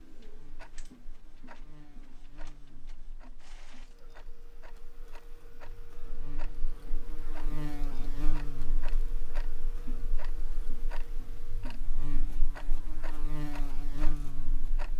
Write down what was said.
(no speech)